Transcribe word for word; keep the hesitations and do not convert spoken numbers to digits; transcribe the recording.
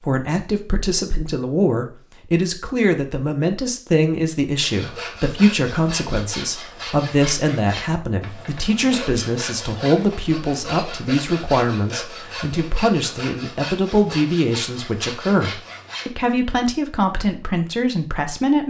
For an active participant in the war, it is clear that the momentous thing is the issue, the future consequences, of this and that happening. The teacher's business is to hold the pupils up to these requirements and to punish the inevitable deviations which occur. Have you plenty of competent printers and pressmen at